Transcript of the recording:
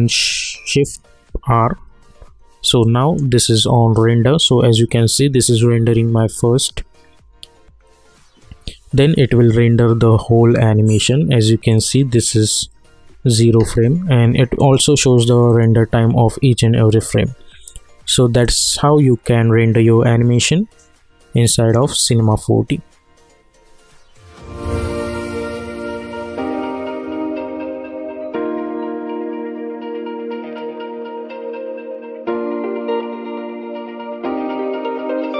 Shift R. So now this is on render. So as you can see, this is rendering my first, then it will render the whole animation. As you can see, this is 0 frame, and it also shows the render time of each and every frame. So that's how you can render your animation inside of Cinema 4D.